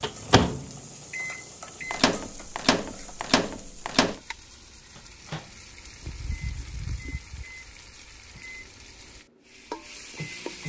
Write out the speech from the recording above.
(no speech)